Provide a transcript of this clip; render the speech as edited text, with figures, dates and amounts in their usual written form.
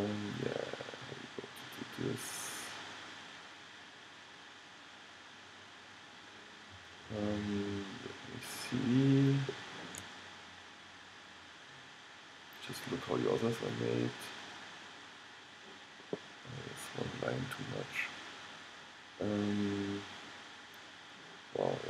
Yeah, go to this. Let me see. Just look how the others are made. There's one line too much. Wow,